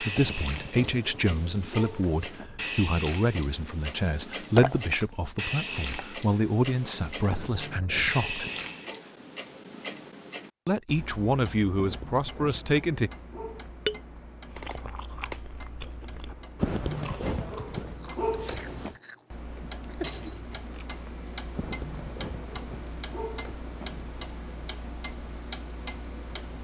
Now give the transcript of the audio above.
At this point, H.H. Jones and Philip Ward, who had already risen from their chairs, led the bishop off the platform, while the audience sat breathless and shocked. "Let each one of you who is prosperous take into..."